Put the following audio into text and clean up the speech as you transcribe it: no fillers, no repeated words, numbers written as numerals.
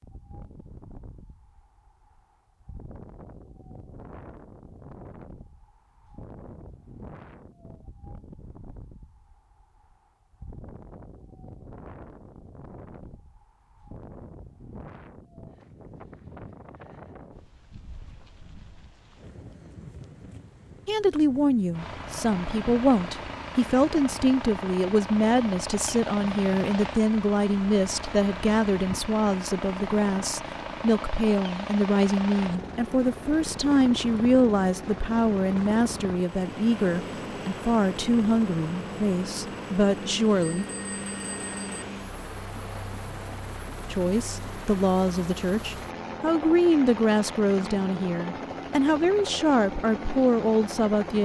Candidly warn you, some people won't. He felt instinctively it was madness to sit on here in the thin gliding mist that had gathered in swaths above the grass, milk pale in the rising moon, and for the first time she realized the power and mastery of that eager and far too hungry face. But surely. Choice, the laws of the church. How green the grass grows down here, and how very sharp our poor old Sabatier